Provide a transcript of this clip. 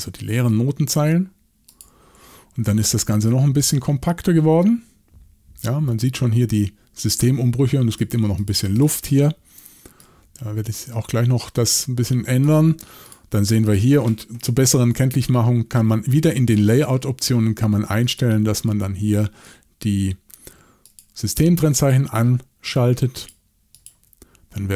also die leeren Notenzeilen. Und dann ist das Ganze noch ein bisschen kompakter geworden. Ja, man sieht schon hier die Systemumbrüche und es gibt immer noch ein bisschen Luft hier. Da werde ich auch gleich noch das ein bisschen ändern. Dann sehen wir hier, und zur besseren Kenntlichmachung kann man wieder in den Layout-Optionen einstellen, dass man dann hier die Systemtrennzeichen anschaltet. Dann